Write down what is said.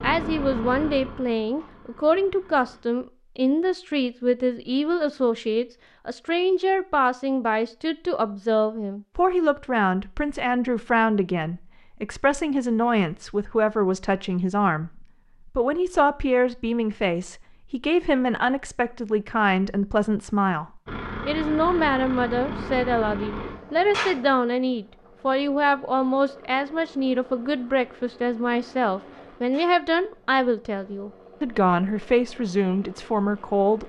As he was one day playing, according to custom, in the streets with his evil associates, a stranger passing by stood to observe him. Before he looked round, Prince Andrew frowned again, expressing his annoyance with whoever was touching his arm. But when he saw Pierre's beaming face, he gave him an unexpectedly kind and pleasant smile. "It is no matter, mother," said Aladdin. "Let us sit down and eat, for you have almost as much need of a good breakfast as myself. When we have done, I will tell you." Had gone, her face resumed its former cold,